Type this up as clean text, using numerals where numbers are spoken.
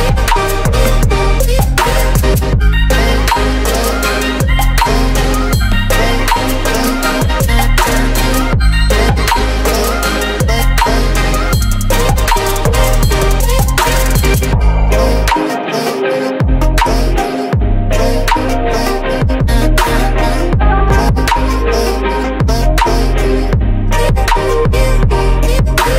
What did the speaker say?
(no speech)